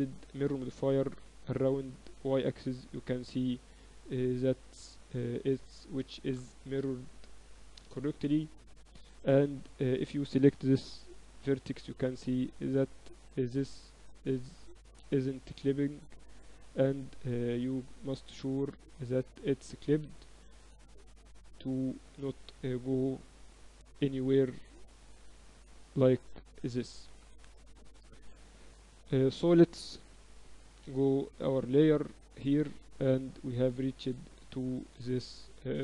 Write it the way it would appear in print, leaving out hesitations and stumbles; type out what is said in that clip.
mirror modifier around y axis, you can see that which is mirrored correctly, and if you select this vertex you can see that this isn't clipping, and you must sure that it's clipped to not go anywhere like this. So let's go our layer here, and we have reached to this